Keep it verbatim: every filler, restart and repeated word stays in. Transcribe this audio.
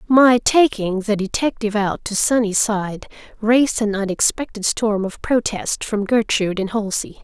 My taking the detective out to Sunnyside raised an unexpected storm of protest from Gertrude and Halsey.